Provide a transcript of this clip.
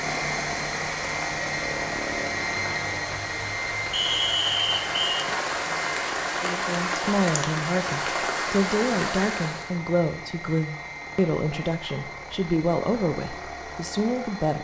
April smiled and hearkened till daylight darkened and glowed to gloom. Fatal introduction should be well over with, the sooner the better.